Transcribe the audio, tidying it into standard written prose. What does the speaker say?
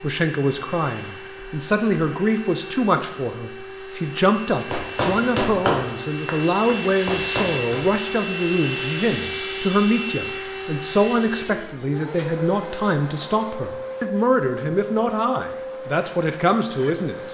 Grushenka was crying, and suddenly her grief was too much for her. She jumped up, flung up her arms, and with a loud wail of sorrow rushed out of the room to him, to her Mitya, and so unexpectedly that they had not time to stop her. "I've murdered him, if not I. That's what it comes to, isn't it?"